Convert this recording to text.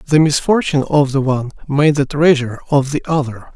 The misfortune of the one made the treasure of the other.